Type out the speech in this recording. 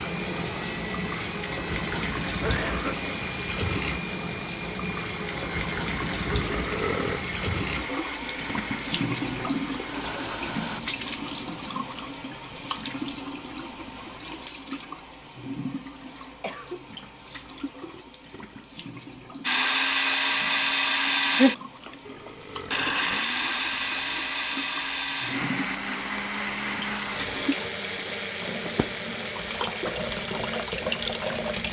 (no speech)